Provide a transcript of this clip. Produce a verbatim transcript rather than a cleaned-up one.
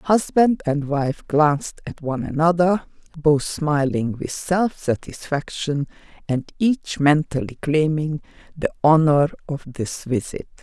Husband and wife glanced at one another, both smiling with self-satisfaction and each mentally claiming the honor of this visit.